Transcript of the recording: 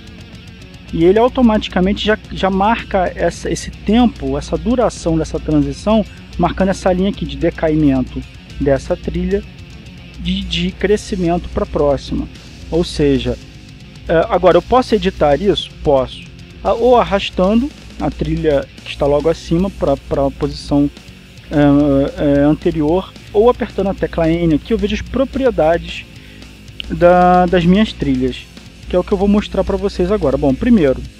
E ele automaticamente já marca esse tempo, essa duração dessa transição, marcando essa linha aqui de decaimento dessa trilha, de crescimento para a próxima. Ou seja, agora eu posso editar isso? Posso. Ou arrastando a trilha que está logo acima para a posição anterior, ou apertando a tecla N. Aqui eu vejo as propriedades das minhas trilhas, que é o que eu vou mostrar para vocês agora. Bom, primeiro,